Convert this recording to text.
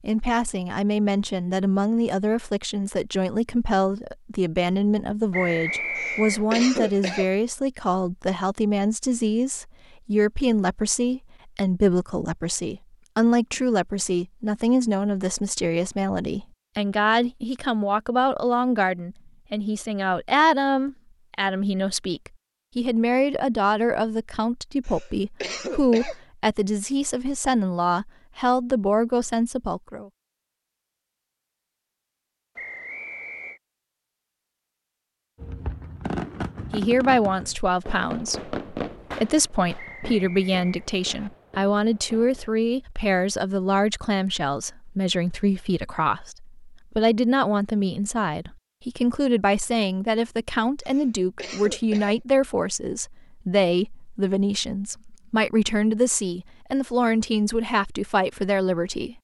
In passing, I may mention that among the other afflictions that jointly compelled the abandonment of the voyage was one that is variously called the healthy man's disease, European leprosy, and biblical leprosy. Unlike true leprosy, nothing is known of this mysterious malady. And God, he come walk about along garden, and he sing out, Adam! Adam he no speak. He had married a daughter of the Count di Poppi, who, at the decease of his son-in-law, held the Borgo San Sepolcro. He hereby wants 12 pounds. At this point, Peter began dictation. I wanted 2 or 3 pairs of the large clamshells, measuring 3 feet across, but I did not want the meat inside. He concluded by saying that if the Count and the Duke were to unite their forces, they, the Venetians, might return to the sea, and the Florentines would have to fight for their liberty.